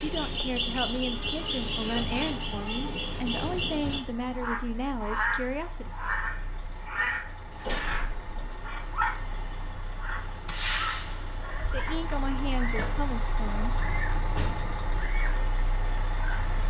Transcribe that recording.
You don't care to help me in the kitchen or run errands for me, and the only thing the matter with you now is curiosity." The ink on my hands were pumice stone.